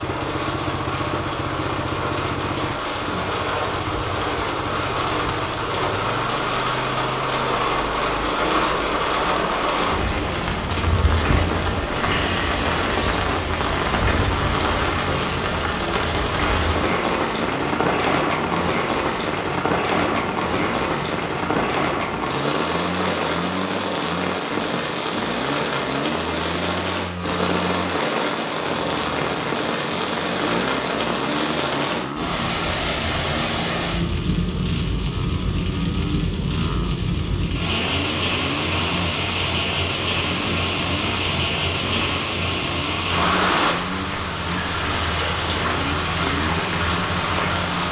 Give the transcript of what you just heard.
(no speech)